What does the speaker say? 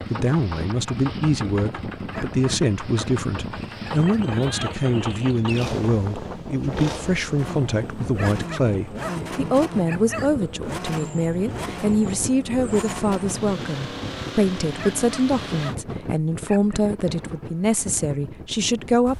The downway must have been easy work, but the ascent was different, and when the monster came to view in the upper world, it would be fresh from contact with the white clay. The old man was overjoyed to meet Marion, and he received her with a father's welcome, acquainted with certain documents, and informed her that it would be necessary she should go up